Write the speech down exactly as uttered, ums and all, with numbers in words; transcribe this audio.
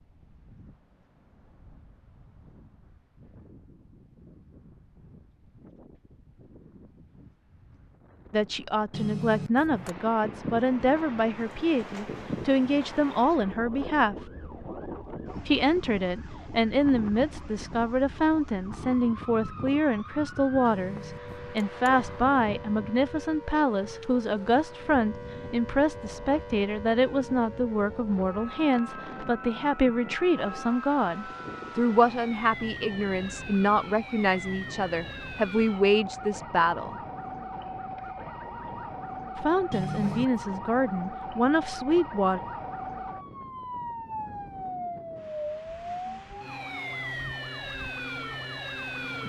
That she ought to neglect none of the gods, but endeavor by her piety to engage them all in her behalf. She entered it, and in the midst discovered a fountain, sending forth clear and crystal waters, and fast by a magnificent palace, whose august front impressed the spectator that it was not the work of mortal hands, but the happy retreat of some god. Through what unhappy ignorance, in not recognizing each other, have we waged this battle? Fountains in Venus's garden, one of sweet water,